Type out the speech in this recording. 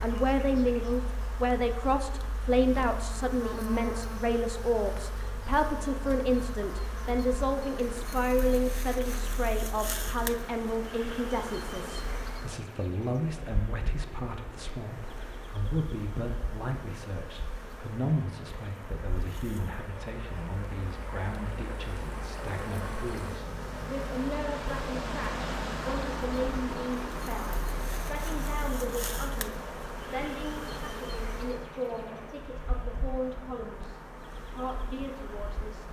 and where they mingled, where they crossed, flamed out suddenly immense rayless orbs, palpitant for an instant, then dissolving in spiraling, feathery spray of pallid emerald incandescences. This is the lowest and wettest part of the swamp, and would be but lightly searched, for none would suspect that there was a human habitation among these brown ditches and stagnant pools. With a nerve-wracking crash, one of the maiden beams fell, striking down with its utterance, bending passively in its form a thicket of the horned columns, part veered towards this